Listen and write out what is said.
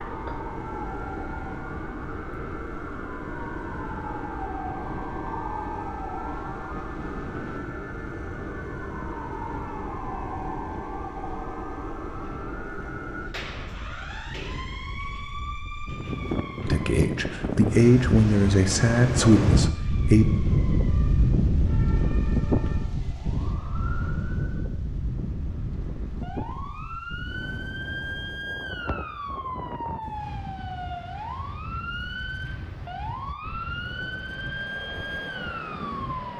Age, the age when there is a sad sweetness,